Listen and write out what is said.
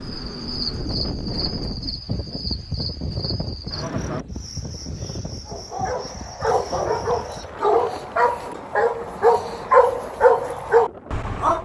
(no speech)